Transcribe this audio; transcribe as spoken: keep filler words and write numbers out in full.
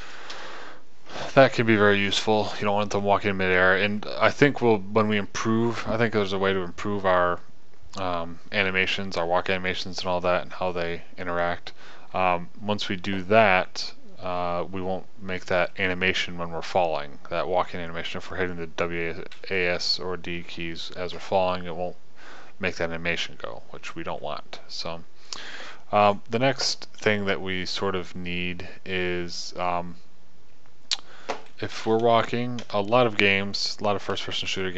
that can be very useful. You don't want them walking in midair. And I think we'll, when we improve, I think there's a way to improve our um, animations, our walk animations and all that, and how they interact. Um, once we do that, uh, we won't make that animation when we're falling, that walking animation. If we're hitting the W A S or D keys as we're falling, it won't make that animation go, which we don't want. So um, the next thing that we sort of need is um, if we're walking, a lot of games, a lot of first-person shooter